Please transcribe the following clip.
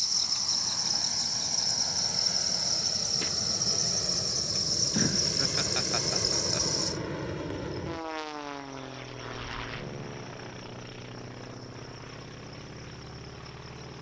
(no speech)